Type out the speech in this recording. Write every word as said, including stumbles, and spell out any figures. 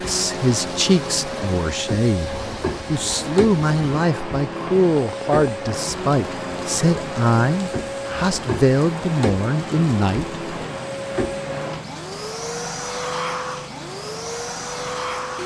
his cheeks wore shade, who slew my life by cruel hard despite. Said I, hast veiled the morn in night?